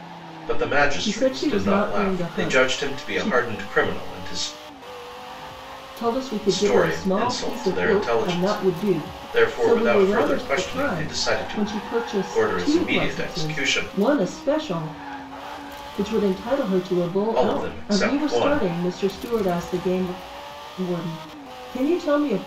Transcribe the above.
But the magistrates did not laugh. They judged him to be a hardened criminal, and his story insulted their intelligence. Therefore, without further questioning, they decided to order his immediate execution. One especial, which would entitle her to a bull. All of them except one. As we were starting, Mr. Stewart asked the game warden, "Can you tell me if